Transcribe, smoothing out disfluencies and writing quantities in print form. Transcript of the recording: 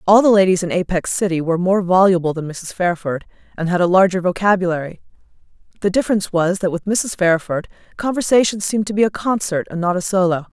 All the ladies in Apex City were more voluble than Mrs. Fairford and had a larger vocabulary. The difference was that with Mrs. Fairford, conversation seemed to be a concert and not a solo.